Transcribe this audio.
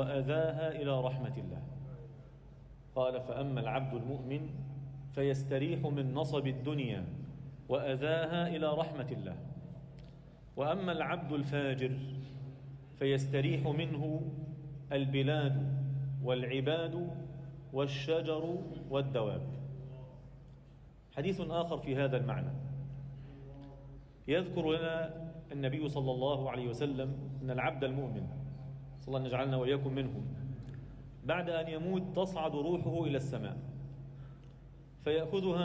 وأذاها إلى رحمة الله. قال فأما العبد المؤمن فيستريح من نصب الدنيا وأذاها إلى رحمة الله، وأما العبد الفاجر فيستريح منه البلاد والعباد والشجر والدواب. حديث آخر في هذا المعنى يذكر لنا النبي صلى الله عليه وسلم أن العبد المؤمن صلى الله أن يجعلنا وإياكم منهم بعد أن يموت تصعد روحه إلى السماء فيأخذها